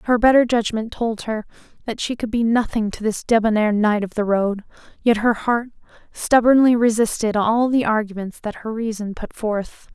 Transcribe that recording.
Her better judgment told her that she could be nothing to this debonair knight of the road, yet her heart stubbornly resisted all the arguments that her reason put forth.